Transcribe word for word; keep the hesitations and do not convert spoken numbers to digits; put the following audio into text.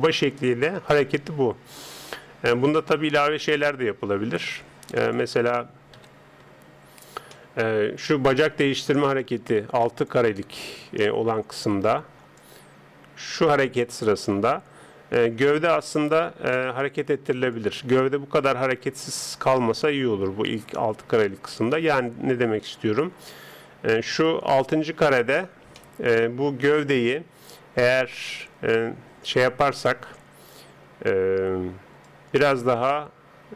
baş ekliyle hareketi bu. Bunda tabi ilave şeyler de yapılabilir. Mesela şu bacak değiştirme hareketi altı karelik olan kısımda şu hareket sırasında gövde aslında hareket ettirilebilir. Gövde bu kadar hareketsiz kalmasa iyi olur bu ilk altı karelik kısımda. Yani ne demek istiyorum? Şu altıncı karede bu gövdeyi eğer şey yaparsak biraz daha